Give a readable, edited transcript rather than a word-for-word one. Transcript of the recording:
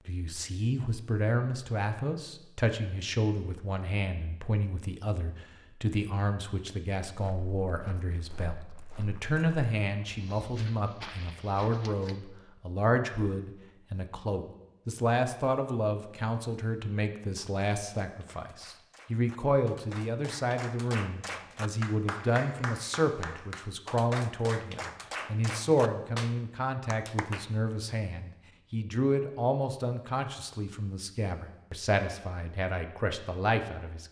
"Do you see?" whispered Aramis to Athos, touching his shoulder with one hand and pointing with the other to the arms which the Gascon wore under his belt. In a turn of the hand, she muffled him up in a flowered robe, a large hood, and a cloak. This last thought of love counseled her to make this last sacrifice. He recoiled to the other side of the room, as he would have done from a serpent which was crawling toward him, and his sword coming in contact with his nervous hand, he drew it almost unconsciously from the scabbard. Satisfied had I crushed the life out of his